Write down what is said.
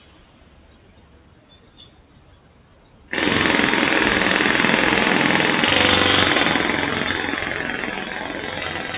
(no speech)